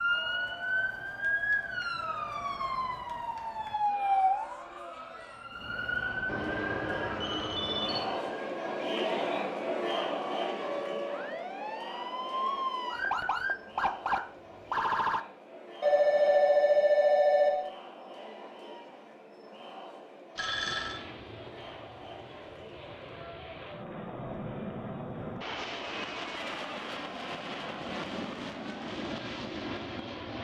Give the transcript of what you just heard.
(no speech)